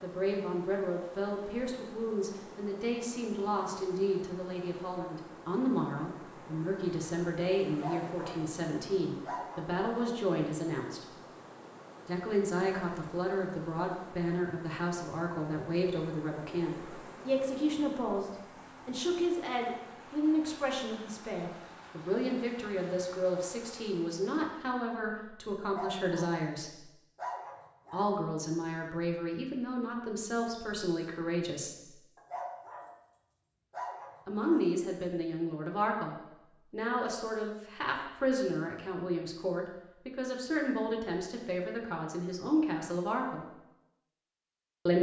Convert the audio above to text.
The brave von Brederode fell, pierced with wounds, and the day seemed lost indeed to the Lady of Holland. On the morrow, a murky December day in the year 1417, the battle was joined as announced. Jacqueline's eye caught the flutter of the broad banner of the House of Arkell that waved over the rebel camp. The executioner paused and shook his head with an expression of despair. The brilliant victory of this girl of 16 was not, however, to accomplish her desires. All girls admire bravery, even though not themselves personally courageous. Among these had been the young Lord of Arkell, now a sort of half-prisoner at Count William's court because of certain bold attempts to favor the cause in his own castle of Arkell.